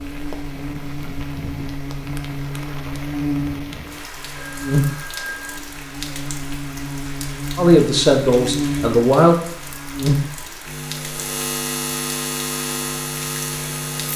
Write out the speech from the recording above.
Only of the Sentinels and the Wild.